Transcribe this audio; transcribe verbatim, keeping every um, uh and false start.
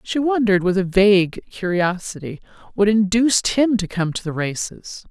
She wondered with a vague curiosity what induced him to come to the races.